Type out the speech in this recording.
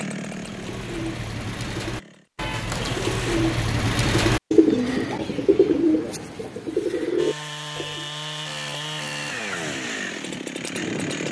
(no speech)